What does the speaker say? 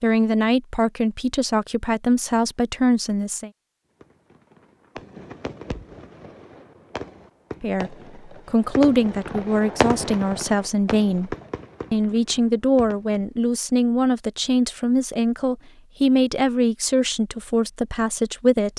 During the night, Parker and Peaches occupied themselves by turns in this scene. Concluding that we were exhausting ourselves in vain. In reaching the door, when loosening one of the chains from his ankle, he made every exertion to force the passage with it,